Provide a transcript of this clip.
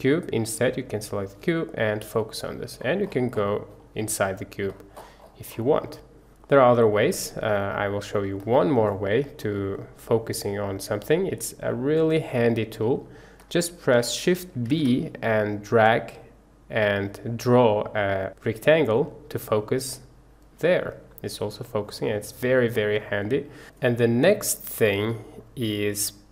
cube. Instead, you can select the cube and focus on this, and you can go inside the cube if you want. There are other ways. I will show you one more way to focusing on something. It's a really handy tool. Just press Shift B and drag and draw a rectangle to focus there. It's also focusing, and it's very, very handy. And the next thing is